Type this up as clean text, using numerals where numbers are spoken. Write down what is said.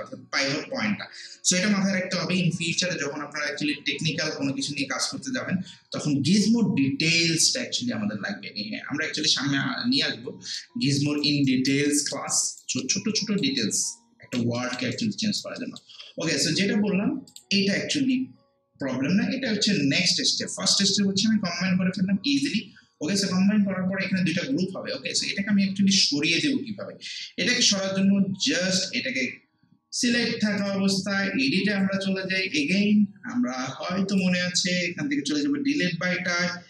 Pivot পয়েন্টটা। So এটা মাথায় রাখতে হবে ইন ফিউচারে যখন আপনারা অ্যাকচুয়ালি টেকনিক্যাল কোনো কিছু নিয়ে কাজ করতে যাবেন তখন গিজমোর ডিটেইলসটা অ্যাকচুয়ালি আমাদের লাগবে। আমরা অ্যাকচুয়ালি সামনে নিয়ে আসবো গিজমোর ইন ডিটেইলস ক্লাস, ছোট ছোট ডিটেইলস একটা ওয়ার্ডকে অ্যাকচুয়ালি চেঞ্জ করার জন্য। ওকে, সো যেটা বললাম এটা অ্যাকচুয়ালি প্রবলেম না, এটা হচ্ছে নেক্সট স্টেপ। ফার্স্ট স্টেপ হচ্ছে আমি কম্বাইন করে ফেললাম ইজিলি। ওকে, সো কম্বাইন করার পর এখানে দুইটা গ্রুপ হবে। ওকে, সো এটাকে আমি অ্যাকচুয়ালি সরিয়ে দেবো কিভাবে? এটাকে সরার জন্য জাস্ট এটাকে সিলেক্ট থাকা অবস্থায় এডিটে আমরা চলে যাই। এগেইন আমরা হয়তো মনে আছে এখান থেকে চলে যাবো ডিলিট বাই টাইপ,